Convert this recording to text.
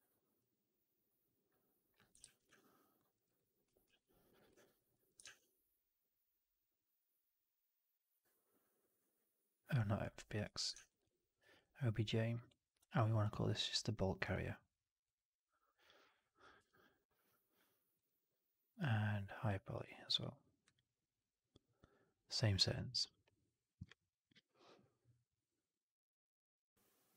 Oh, not FBX. OBJ. Oh, we want to call this just a bulk carrier. And high poly as well. Same settings.